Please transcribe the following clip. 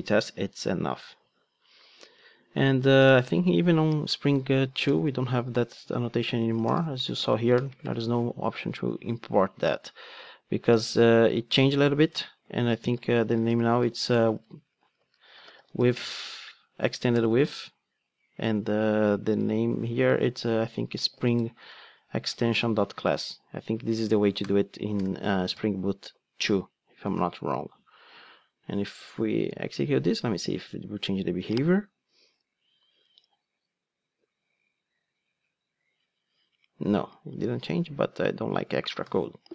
test, it's enough. And I think even on Spring 2 we don't have that annotation anymore. As you saw here, there is no option to import that because it changed a little bit, and I think the name now it's with extended with, and the name here it's I think Spring extension.class. I think this is the way to do it in Spring Boot 2, if I'm not wrong. And if we execute this, let me see if it will change the behavior. No, it didn't change, but I don't like extra code.